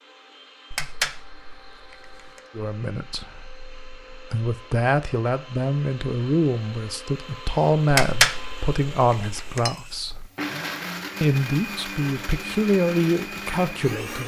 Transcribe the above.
for a minute. And with that, he led them into a room where stood a tall man, putting on his gloves. Indeed, the peculiarly calculating